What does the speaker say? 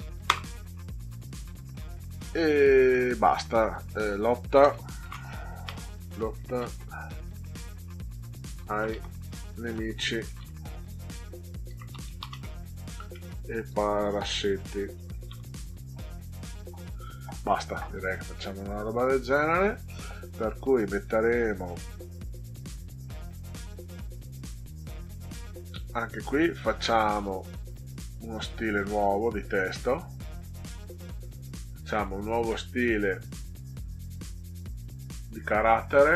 E basta. Lotta ai nemici e parassiti. Basta, direi che facciamo una roba del genere, per cui metteremo anche qui, facciamo uno stile nuovo di testo, facciamo un nuovo stile di carattere